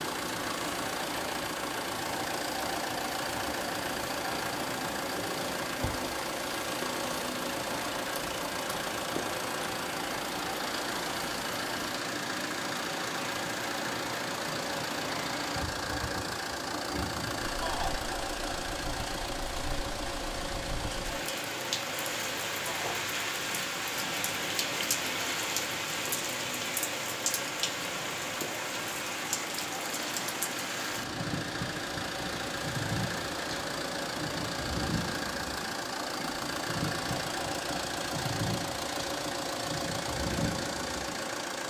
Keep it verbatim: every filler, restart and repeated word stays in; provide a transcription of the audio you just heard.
(no speech)